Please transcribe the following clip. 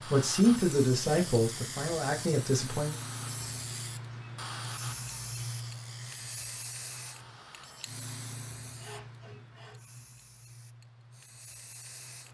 What seemed to the disciples the final acme of disappointment.